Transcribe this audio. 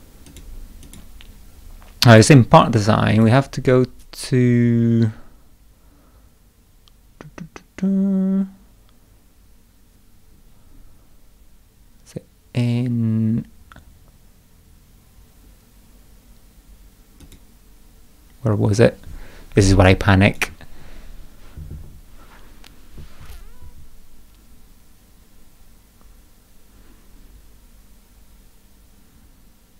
It's in part design. We have to go to in where was it? This is where I panic.